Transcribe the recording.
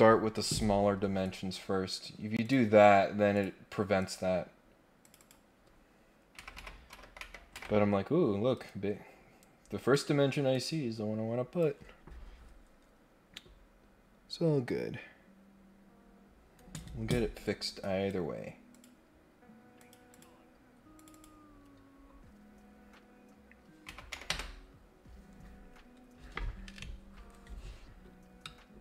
start with the smaller dimensions first. If you do that, then it prevents that. But I'm like, ooh, look, the first dimension I see is the one I want to put. It's all good. We'll get it fixed either way.